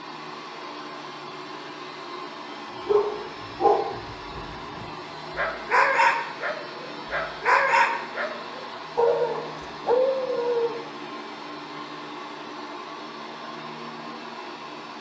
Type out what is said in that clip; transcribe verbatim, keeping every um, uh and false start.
(no speech)